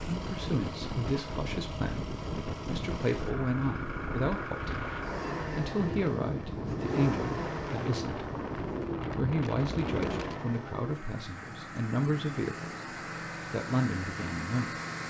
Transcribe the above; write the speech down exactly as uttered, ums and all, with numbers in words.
In pursuance of this cautious plan, Mister Claypole went on, without halting, until he arrived at the Angel of Islington, where he wisely judged, from the crowd of passengers and numbers of vehicles, that London began in earnest.